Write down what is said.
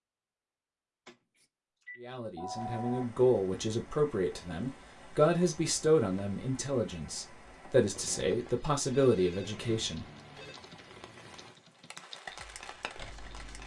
realities and having a goal which is appropriate to them, God has bestowed on them intelligence, that is to say, the possibility of education.